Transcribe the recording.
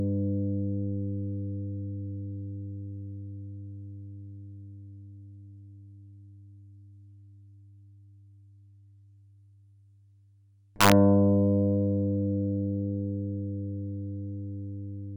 (no speech)